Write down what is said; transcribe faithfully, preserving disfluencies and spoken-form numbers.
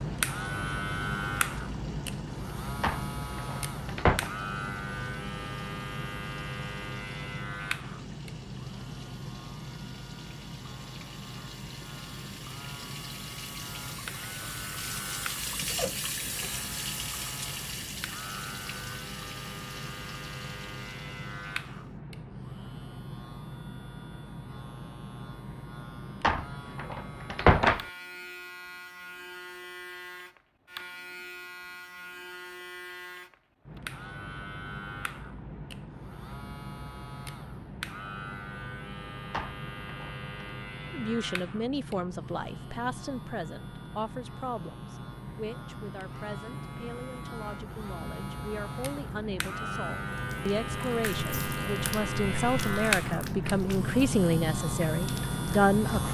Distribution of many forms of life, past and present, offers problems, which, with our present paleontological knowledge, we are wholly unable to solve. The explorations, which must in South America become increasingly necessary, done across